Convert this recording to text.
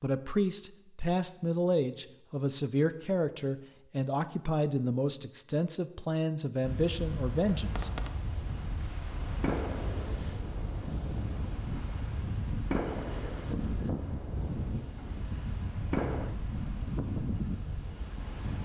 but a priest past middle age, of a severe character, and occupied in the most extensive plans of ambition or vengeance.